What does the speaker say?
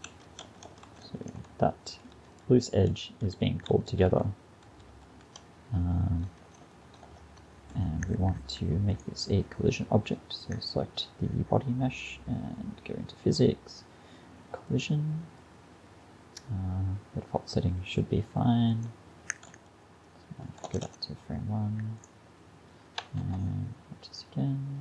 So that loose edge is being pulled together. And we want to make this a collision object. So select the body mesh and go into physics, collision. The default setting should be fine. So go back to frame 1 and watch this again.